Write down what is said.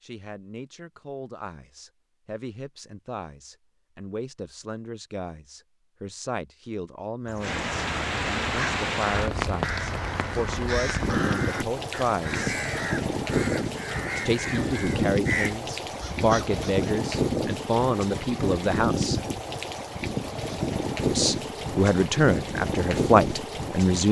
She had nature-cold eyes, heavy hips and thighs, and waist of slenderest guise. Her sight healed all maladies, and quenched the fire of science, for she was, when the poet cries, chase people who carry canes, bark at beggars, and fawn on the people of the house, who had returned after her flight and resumed